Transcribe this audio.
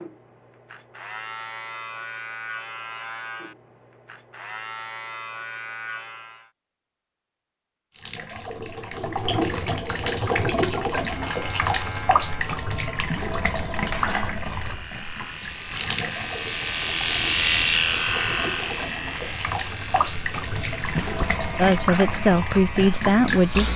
Earth of itself precedes that which is